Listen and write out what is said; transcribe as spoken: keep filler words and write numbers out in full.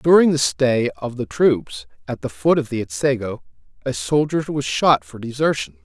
During the stay of the troops at the foot of the Otsego, a soldier was shot for desertion.